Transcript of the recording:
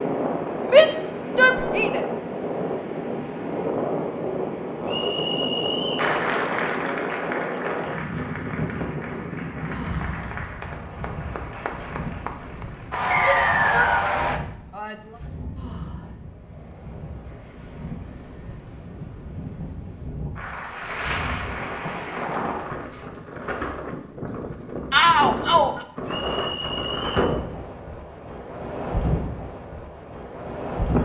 Mr. Peanut. I'd like... Ow! Oh!